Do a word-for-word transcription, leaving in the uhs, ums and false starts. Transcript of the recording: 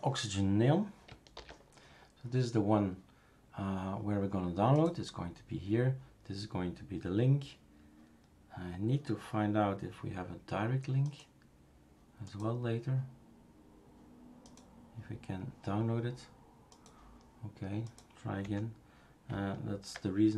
Oxygen Neon. So this is the one uh, where we're going to download. It's going to be here. This is going to be the link. I need to find out if we have a direct link as well later. If we can download it. Okay, try again. Uh, that's the reason